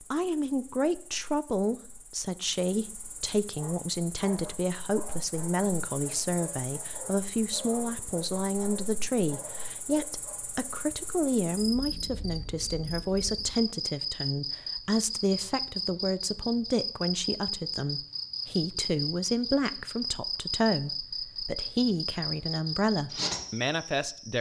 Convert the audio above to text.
"I am in great trouble," said she, taking what was intended to be a hopelessly melancholy survey of a few small apples lying under the tree, yet a critical ear might have noticed in her voice a tentative tone as to the effect of the words upon Dick when she uttered them. He too was in black from top to toe, but he carried an umbrella. Manifest